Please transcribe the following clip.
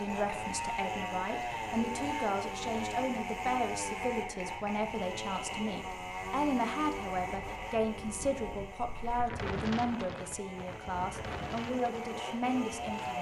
in reference to Edna Wright, and the two girls exchanged only the barest civilities whenever they chanced to meet. Eleanor had, however, gained considerable popularity with a member of the senior class and wielded a tremendous influence